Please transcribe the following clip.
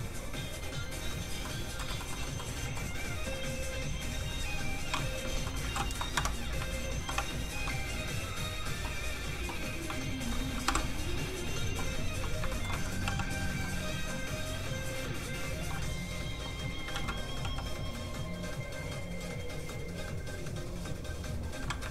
(no speech)